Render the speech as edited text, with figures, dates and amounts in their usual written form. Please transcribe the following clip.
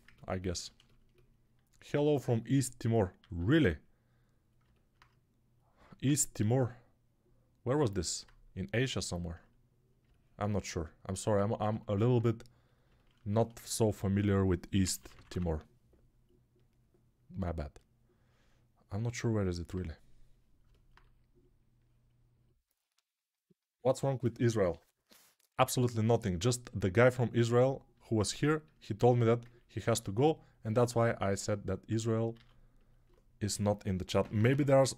I guess. Hello from East Timor. Really? East Timor? Where was this? In Asia somewhere? I'm not sure. I'm sorry, I'm a little bit not so familiar with East Timor. My bad. I'm not sure where is it really. What's wrong with Israel? Absolutely nothing. Just the guy from Israel who was here, he told me that he has to go, and that's why I said that Israel is not in the chat. Maybe there's